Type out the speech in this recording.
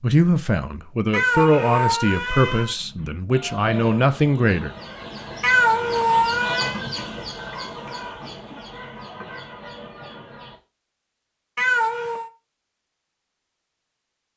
What you have found, with a thorough honesty of purpose, than which I know nothing greater.